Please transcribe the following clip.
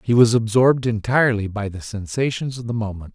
He was absorbed entirely by the sensations of the moment.